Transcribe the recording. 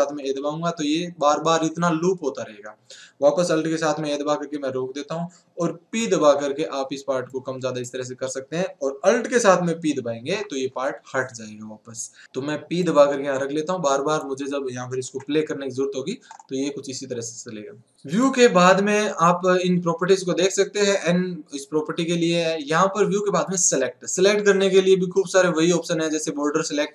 साथ में ए दबाऊंगा तो ये बार बार इतना लूप होता रहेगा। वापस अल्ट के साथ में ए दबा करके मैं रोक देता हूँ और पी दबा करके आप इस पार्ट को कम ज्यादा इस तरह से कर सकते हैं, और अल्ट के साथ में पी दबाएंगे तो ये पार्ट हट जाएगा वापस। तो मैं पी दबा करके यहाँ रख लेता हूँ, बार बार मुझे जब यहाँ पर इसको प्ले करने की जरूरत होगी तो ये कुछ इसी तरह से चलेगा। व्यू के बाद में आप इन प्रॉपर्टीज को देख सकते हैं, एन इस प्रॉपर्टी के लिए है। यहाँ पर व्यू के बाद में सेलेक्ट करने के लिए भी खूब सारे वही ऑप्शन है, जैसे बॉर्डर सेलेक्ट